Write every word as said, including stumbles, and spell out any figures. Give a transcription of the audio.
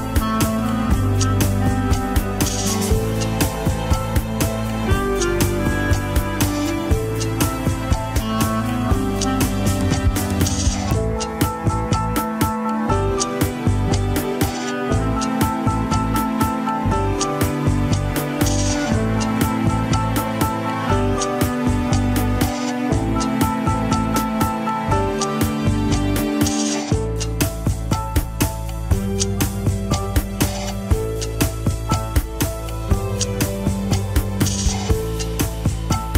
(no speech)